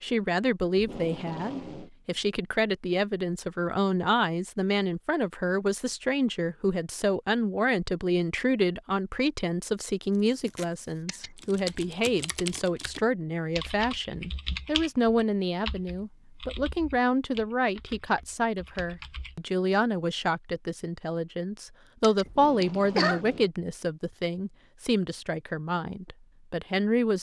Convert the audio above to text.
She rather believed they had. If she could credit the evidence of her own eyes, the man in front of her was the stranger who had so unwarrantably intruded on pretense of seeking music lessons, who had behaved in so extraordinary a fashion. There was no one in the avenue, but looking round to the right he caught sight of her. Juliana was shocked at this intelligence, though the folly more than the wickedness of the thing seemed to strike her mind. But Henry was